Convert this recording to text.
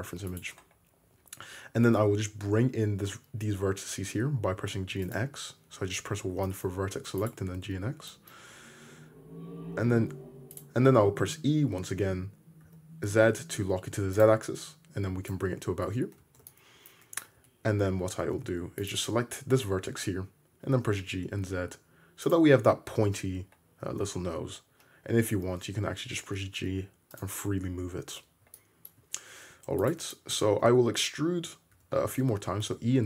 reference image. And then I will just bring in these vertices here by pressing G and X. So I just press 1 for vertex select and then G and X. And then I will press E once again, Z to lock it to the Z axis, and then we can bring it to about here. And then what I will do is just select this vertex here and then press G and Z so that we have that pointy little nose. And if you want, you can actually just push G and freely move it. All right, so I will extrude a few more times, so E and